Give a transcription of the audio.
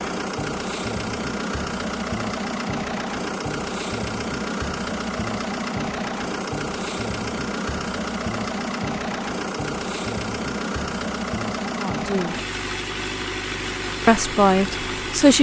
Frostbite. So she